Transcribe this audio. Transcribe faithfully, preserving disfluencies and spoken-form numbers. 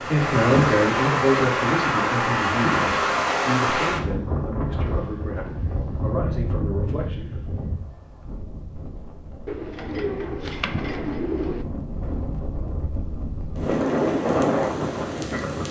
In brown bears, one characteristic of infrared media is the presence of a mixture of regret arising from the reflection